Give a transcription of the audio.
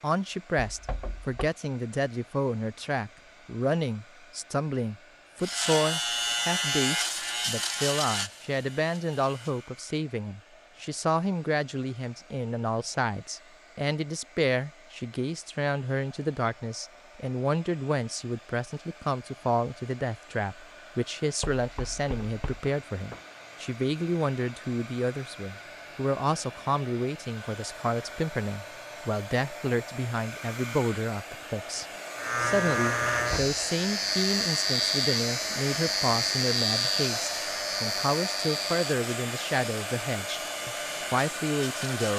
On she pressed, forgetting the deadly foe on her track, running, stumbling, footsore, half-dazed, but still on. She had abandoned all hope of saving him. She saw him gradually hemmed in on all sides, and in despair she gazed round her into the darkness and wondered whence he would presently come to fall into the death trap which his relentless enemy had prepared for him. She vaguely wondered who the others were, who were also calmly waiting for the Scarlet Pimpernel, while death lurked behind every boulder of the cliffs. Suddenly, those same keen instincts within her made her pause in her mad haste, and cower still further within the shadow of the hedge, quietly waiting though